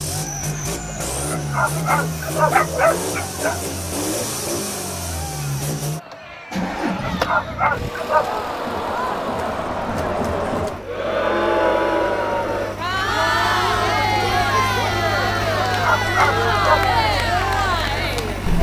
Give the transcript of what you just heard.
(no speech)